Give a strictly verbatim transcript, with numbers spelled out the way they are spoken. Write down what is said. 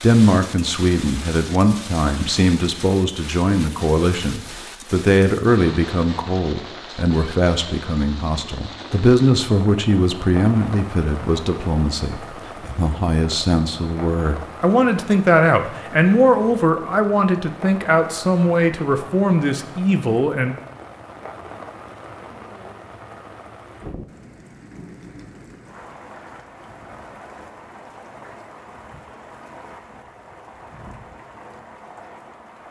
Denmark and Sweden had at one time seemed disposed to join the coalition, but they had early become cold and were fast becoming hostile. The business for which he was preeminently fitted was diplomacy, in the highest sense of the word. I wanted to think that out, and moreover, I wanted to think out some way to reform this evil and...